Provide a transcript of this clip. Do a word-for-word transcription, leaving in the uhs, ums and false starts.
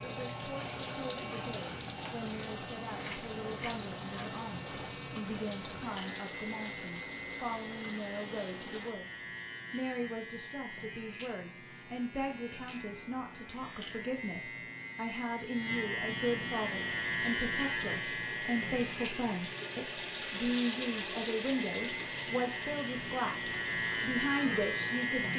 Then Mary set out with her little bundle under her arm, and began to climb up the mountain, following a narrow way to the woods. Mary was distressed at these words, and begged the Countess not to talk of forgiveness. "I had in you a good father, and protector, and faithful friend. It, being used as a window, was filled with glass, behind which you could see